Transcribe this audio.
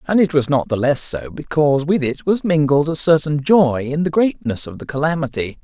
and it was not the less so because with it was mingled a certain joy in the greatness of the calamity.